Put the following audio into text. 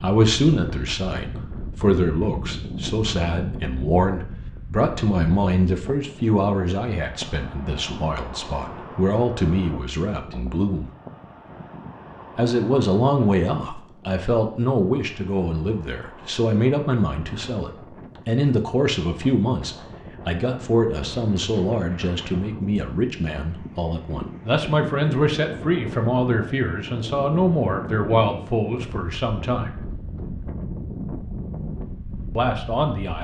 I was soon at their side, for their looks, so sad and worn, brought to my mind the first few hours I had spent in this wild spot, where all to me was wrapped in gloom. As it was a long way off, I felt no wish to go and live there, so I made up my mind to sell it, and in the course of a few months, I got for it a sum so large as to make me a rich man all at once. Thus my friends were set free from all their fears and saw no more of their wild foes for some time. Last on the isle,